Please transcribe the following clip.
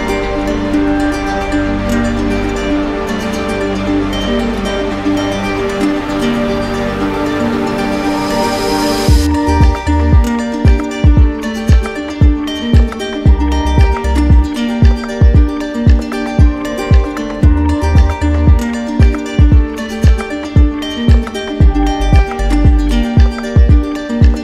(no speech)